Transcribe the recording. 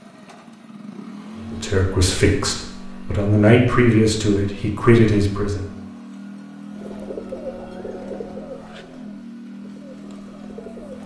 The Turk was fixed, but on the night previous to it, he quitted his prison.